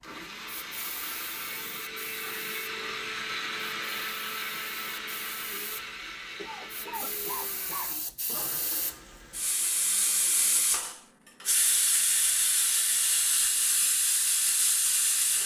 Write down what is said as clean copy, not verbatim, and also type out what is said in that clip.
(no speech)